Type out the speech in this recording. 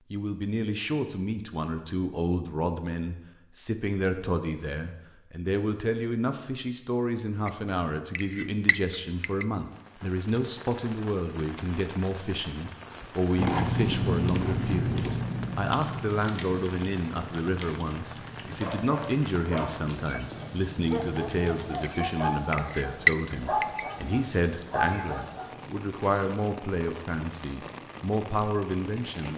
You will be nearly sure to meet one or two old rodmen sipping their toddy there, and they will tell you enough fishy stories in half an hour to give you indigestion for a month. There is no spot in the world where you can get more fishing, or where you can fish for a longer period. I asked the landlord of an inn up the river once if it did not injure him sometimes, listening to the tales that the fishermen about there told him. And he said angler would require more play of fancy, more power of invention,